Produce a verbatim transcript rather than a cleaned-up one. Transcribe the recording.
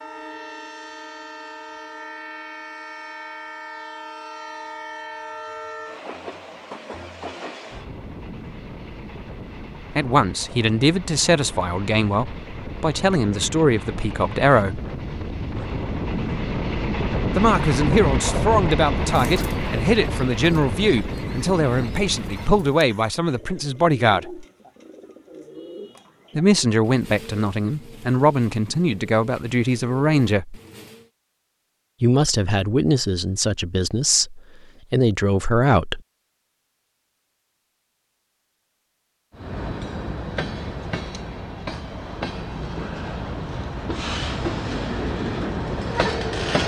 At once, he had endeavoured to satisfy old Gainwell by telling him the story of the peacocked arrow. The markers and heralds thronged about the target and hid it from the general view until they were impatiently pulled away by some of the prince's bodyguard. The messenger went back to Nottingham, and Robin continued to go about the duties of a ranger. You must have had witnesses in such a business, and they drove her out.